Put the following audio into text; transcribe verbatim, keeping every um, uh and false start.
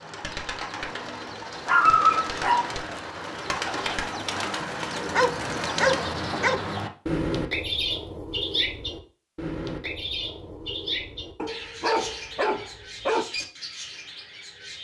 (no speech)